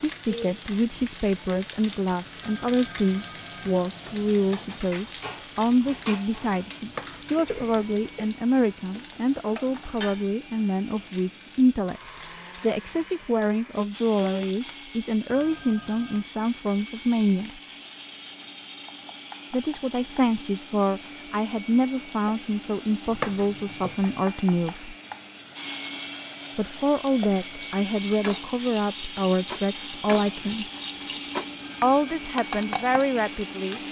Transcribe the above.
His ticket, with his papers and gloves and other things, was, we will suppose, on the seat beside him. He was probably an American, and also probably a man of weak intellect. The excessive wearing of jewelry is an early symptom in some forms of mania. That is what I fancied, for I had never found him so impossible to soften or to move. But for all that, I had rather cover up our tracks all I can. All this happened very rapidly,